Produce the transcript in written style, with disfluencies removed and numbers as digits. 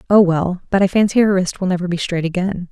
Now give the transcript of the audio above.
Oh well, but I fancy her wrist will never be straight again.